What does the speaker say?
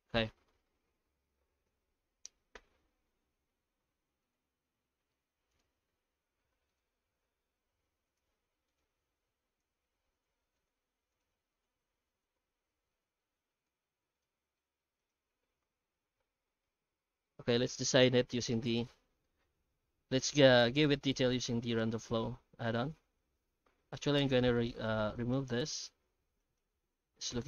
Okay. Okay, let's design it using the, let's give it detail using the random flow add-on. Actually, I'm going to remove this. It's looking